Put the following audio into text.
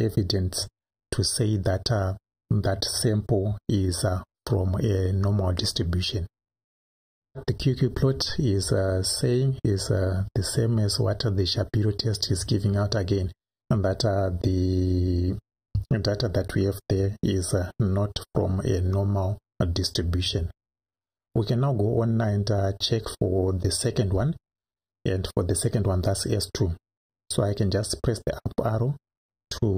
evidence to say that that sample is from a normal distribution. The QQ plot is saying is the same as what the Shapiro test is giving out again, and that the data that we have there is not from a normal distribution. We can now go on and check for the second one, and for the second one that's S2. So I can just press the up arrow to